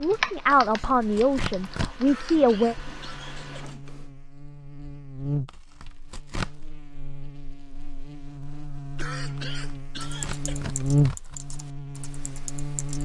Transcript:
Looking out upon the ocean, we see a whale.